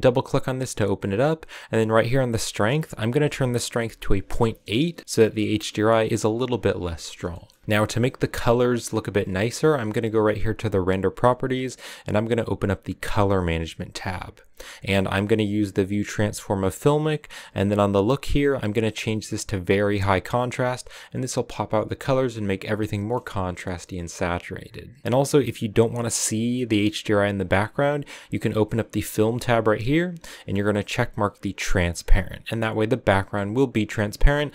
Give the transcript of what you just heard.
double click on this to open it up, and then right here on the strength, I'm going to turn the strength to a 0.8 so that the HDRI is a little bit less strong. Now to make the colors look a bit nicer, I'm going to go right here to the render properties, and I'm going to open up the color management tab. And I'm going to use the view transform of Filmic, and then on the look here, I'm going to change this to very high contrast, and this will pop out the colors and make everything more contrasty and saturated. And also, if you don't want to see the HDRI in the background, you can open up the film tab right here, and you're going to check mark the transparent, and that way the background will be transparent,